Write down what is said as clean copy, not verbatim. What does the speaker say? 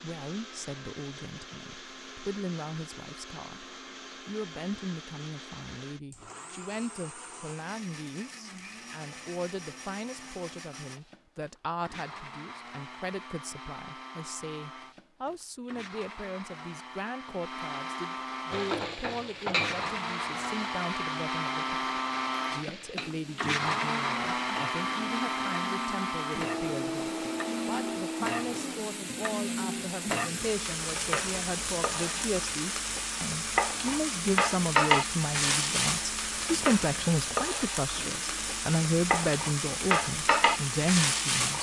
"Well," said the old gentleman, twiddling round his wife's card, "you are bent on becoming a fine lady." She went to Fernandez and ordered the finest portrait of him that art had produced and credit could supply. I say, how soon at the appearance of these grand court cards did those poor little neglected uses sink down to the bottom of the pot. Yet, if Lady Jane had known her, I think even her kindly temper would have failed her. But the finest sport of all after her presentation was to hear her talk virtuously. "You must give some of yours to my Lady Grant. His complexion is quite preposterous, and I heard the bedroom door open, and then he came in."